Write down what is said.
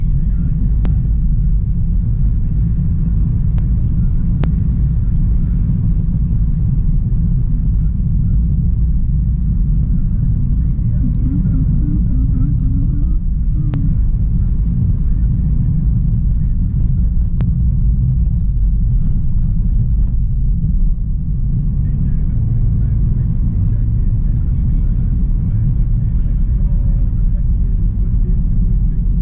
(no speech)